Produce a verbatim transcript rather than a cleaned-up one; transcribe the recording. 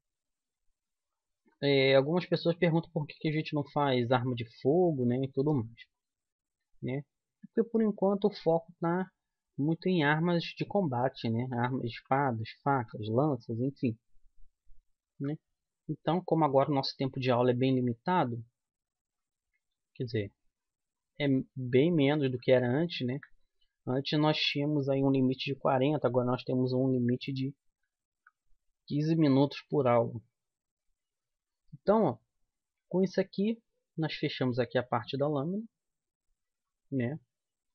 É, algumas pessoas perguntam por que, que a gente não faz arma de fogo, né, e tudo mais, né? Porque por enquanto o foco está muito em armas de combate, né? Armas, espadas, facas, lanças, enfim, né? Então, como agora o nosso tempo de aula é bem limitado, quer dizer, é bem menos do que era antes, né? Antes nós tínhamos aí um limite de quarenta, agora nós temos um limite de quinze minutos por aula. Então, ó, com isso aqui, nós fechamos aqui a parte da lâmina, né?